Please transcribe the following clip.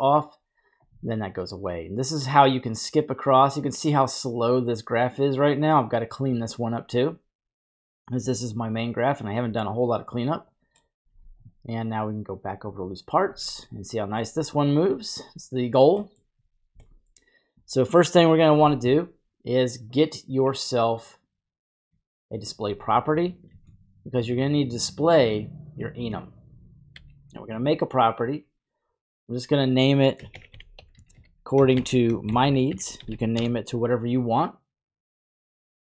off, then that goes away. And this is how you can skip across. You can see how slow this graph is right now. I've got to clean this one up too, because this is my main graph and I haven't done a whole lot of cleanup. And now we can go back over to loose parts and see how nice this one moves. It's the goal. So first thing we're going to want to do is get yourself a display property, because you're going to need to display your enum. And we're going to make a property. I'm just going to name it according to my needs. You can name it to whatever you want.